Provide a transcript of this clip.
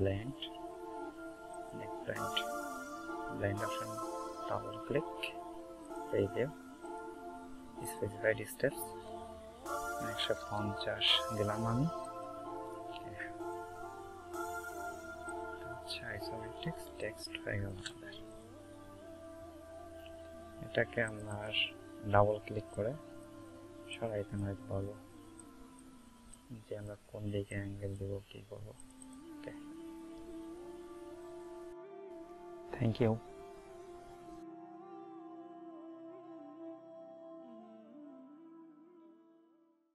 blend, blend option, double click, preview, specified steps, 150 দিলাম আমি। আচ্ছা isometric টেক্সট হয়ে গেল। এটাকে আমরা ডাবল ক্লিক করে সরাইতে পারবো যে আমরা কোন দিকে অ্যাঙ্গেল দেব, কি করব। ওকে, থ্যাংক ইউ।